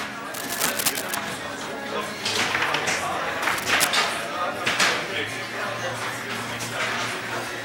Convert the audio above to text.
(no speech)